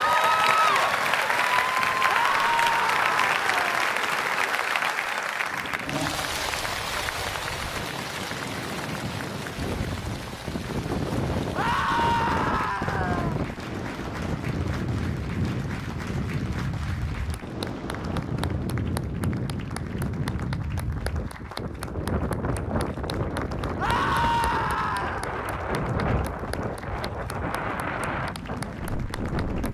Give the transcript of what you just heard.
(no speech)